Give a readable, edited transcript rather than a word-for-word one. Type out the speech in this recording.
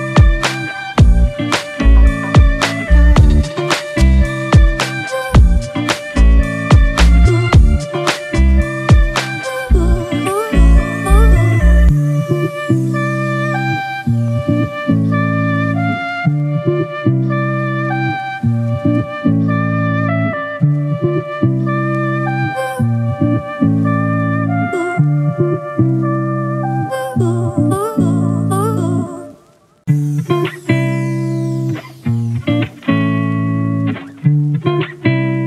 (no speech)